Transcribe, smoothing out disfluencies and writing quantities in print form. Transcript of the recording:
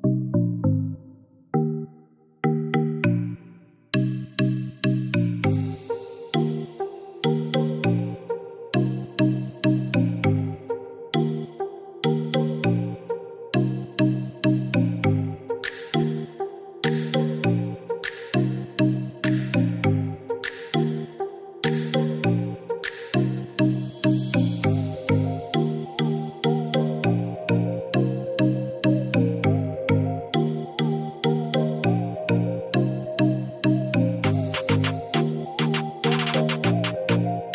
(no speech)